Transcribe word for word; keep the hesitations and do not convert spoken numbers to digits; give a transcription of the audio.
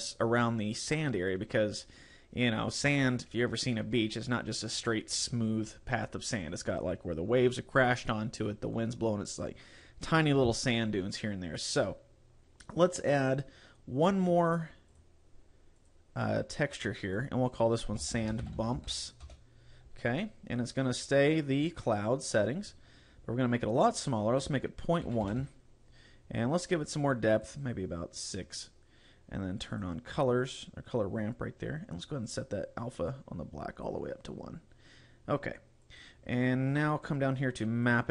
around the sand area because, you know, sand, if you've ever seen a beach, it's not just a straight, smooth path of sand. It's got, like, where the waves have crashed onto it, the wind's blowing, it's like tiny little sand dunes here and there. So let's add one more uh, texture here, and we'll call this one Sand Bumps. Okay, and it's going to stay the cloud settings. But we're going to make it a lot smaller. Let's make it zero point one. And let's give it some more depth, maybe about six. And then turn on colors, or color ramp right there. And let's go ahead and set that alpha on the black all the way up to one. Okay. And now come down here to map it.